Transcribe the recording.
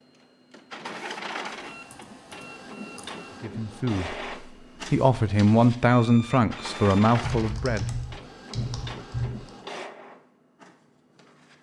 Give him food. He offered him 1,000 francs for a mouthful of bread.